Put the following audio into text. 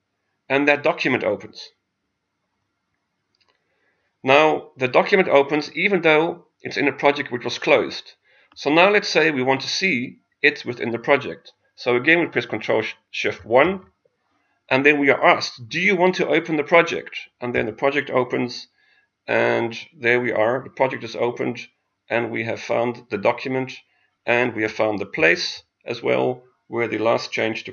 and that document opens. Now the document opens even though it's in a project which was closed. So now let's say we want to see it within the project. So again we press Ctrl+Shift+1, and then we are asked, do you want to open the project? And then the project opens, and there we are, the project is opened, and we have found the document, and we have found the place as well where the last change took